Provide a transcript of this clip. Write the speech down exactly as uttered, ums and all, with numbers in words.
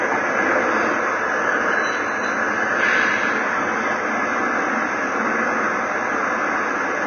(no speech)